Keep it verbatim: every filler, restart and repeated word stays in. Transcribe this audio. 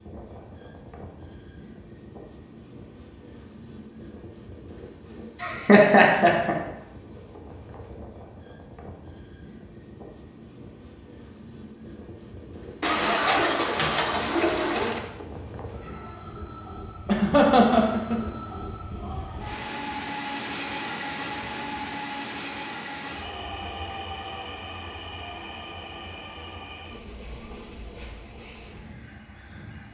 (no speech)